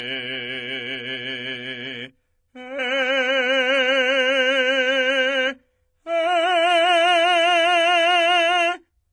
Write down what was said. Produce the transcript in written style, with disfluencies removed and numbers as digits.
(no speech)